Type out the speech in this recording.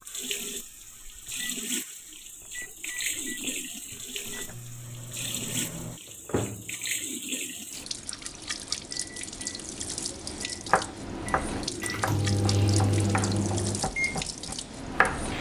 (no speech)